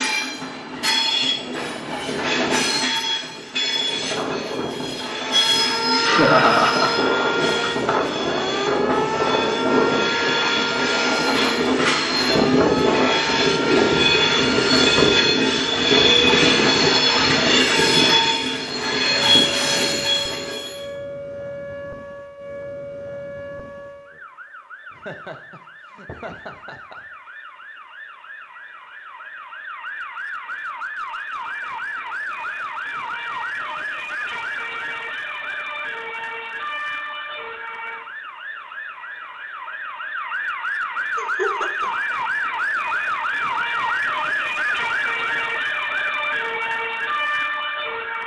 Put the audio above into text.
(no speech)